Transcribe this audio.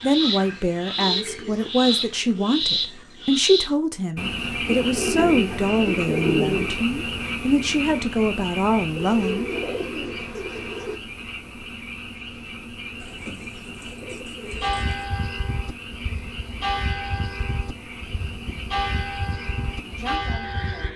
Then White Bear asked what it was that she wanted, and she told him that it was so dull there in the mountain, and that she had to go about all alone.